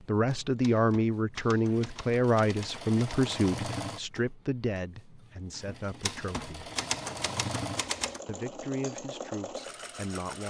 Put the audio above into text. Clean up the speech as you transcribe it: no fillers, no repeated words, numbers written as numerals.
The rest of the army, returning with Clearidas from the pursuit, stripped the dead and set up a trophy. The victory of his troops had not